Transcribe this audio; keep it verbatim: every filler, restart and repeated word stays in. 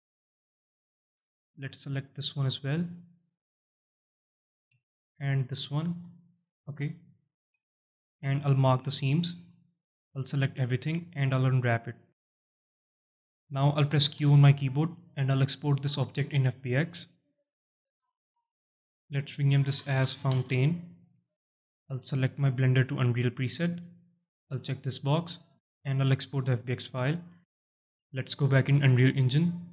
Let's select this one as well, and this one. Okay, and I'll mark the seams. I'll select everything and I'll unwrap it. Now I'll press Q on my keyboard and I'll export this object in F B X. Let's rename this as Fountain. I'll select my Blender to Unreal preset. I'll check this box and I'll export the F B X file. Let's go back in Unreal Engine